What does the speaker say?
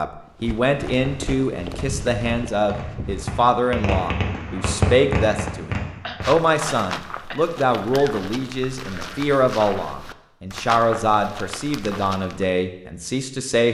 He went into and kissed the hands of his father-in-law, who spake thus to him, O my son, look, thou rule the lieges in the fear of Allah. And Shahrazad perceived the dawn of day, and ceased to say